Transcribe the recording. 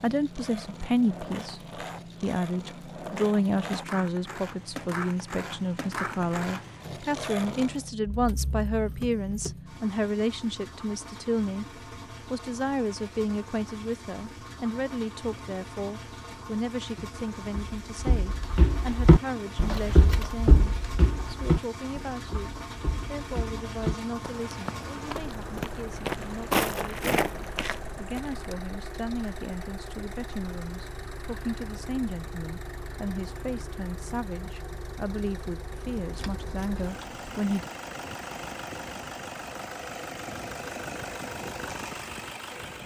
I don't possess a penny piece, he added, drawing out his trousers pockets for the inspection of Mr. Carlyle. Catherine, interested at once by her appearance and her relationship to Mr. Tilney, was desirous of being acquainted with her, and readily talked therefore, whenever she could think of anything to say, and had courage and leisure for saying, "So we are talking about you. Therefore I would advise you not to listen, or you may happen to hear something not very good." Again I saw him standing at the entrance to the betting rooms, talking to the same gentleman, and his face turned savage, I believe with fear as much as anger, when he